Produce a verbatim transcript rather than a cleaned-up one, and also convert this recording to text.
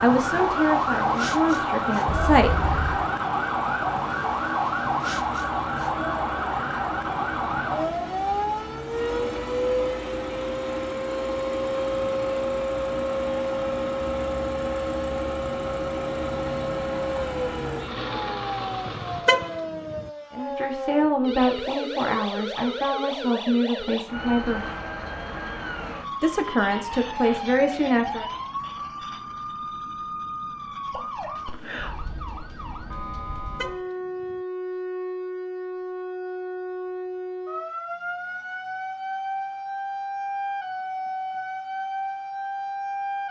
I was so terrified and horror-stricken at the sight. And after a sail of about twenty-four hours, I found myself near the place of my birth. This occurrence took place very soon after.